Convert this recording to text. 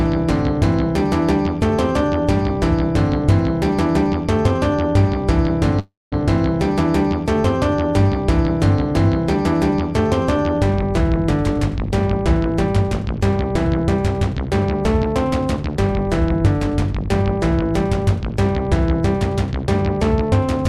(no speech)